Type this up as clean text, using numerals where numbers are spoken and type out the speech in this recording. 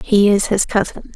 He is his cousin.